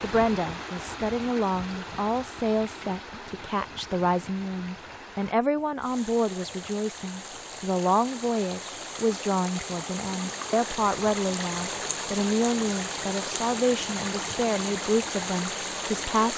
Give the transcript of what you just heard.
The Brenda was scudding along with all sails set to catch the rising wind, and every one on board was rejoicing, for the long voyage was drawing towards an end. They apart readily now, but Emil knew that if starvation and despair made brutes of them, his task